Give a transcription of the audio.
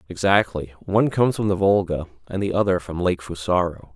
Exactly. One comes from the Volga, and the other from Lake Fusaro.